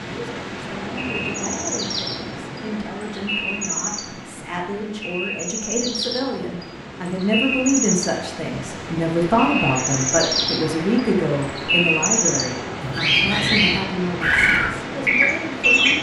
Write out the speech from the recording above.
Intelligent or not, savage or educated civilian. I had never believed in such things, never thought about them, but it was a week ago in the library. I thought something happened.